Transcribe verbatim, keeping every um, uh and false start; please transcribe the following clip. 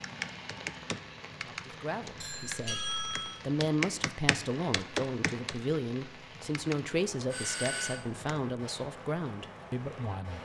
Gravel, he said. The man must have passed along, going to the pavilion, since no traces of his steps had been found on the soft ground. But one.